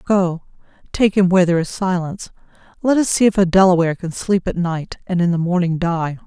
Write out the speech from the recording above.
Go, take him where there is silence. Let us see if a Delaware can sleep at night and in the morning die.